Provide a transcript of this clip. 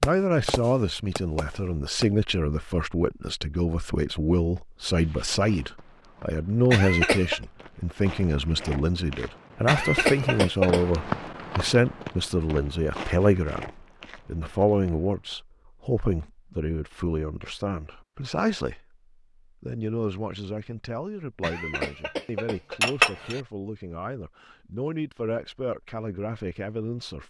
Neither I saw the Smeaton letter and the signature of the first witness to Gilverthwaite's will side by side. I had no hesitation in thinking as Mr. Lindsay did, and after thinking this all over, I sent Mr. Lindsay a telegram in the following words, hoping that he would fully understand. "Precisely. Then you know as much as I can tell you," replied the manager. A very close or careful looking either. "No need for expert calligraphic evidence or